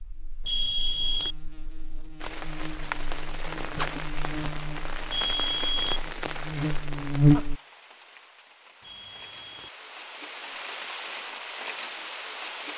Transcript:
(no speech)